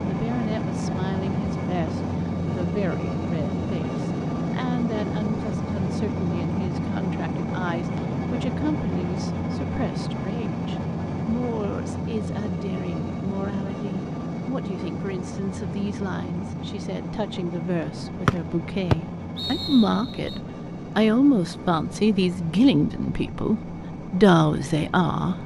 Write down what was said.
The baronet was smiling his best with a very red face, and that unpleasant uncertainty in his contracted eyes which accompanies suppressed rage. Moore's is a daring morality. What do you think, for instance, of these lines? She said, touching the verse with her bouquet. I mark it. I almost fancy these Gillington people, dull as they are,